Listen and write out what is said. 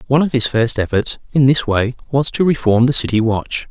One of his first efforts in this way was to reform the City Watch.